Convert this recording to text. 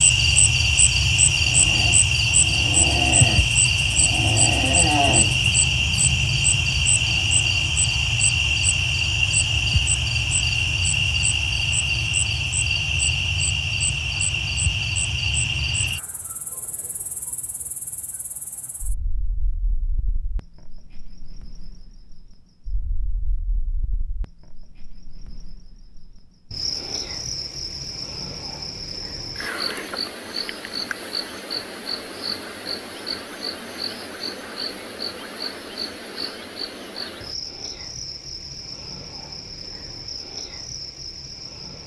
(no speech)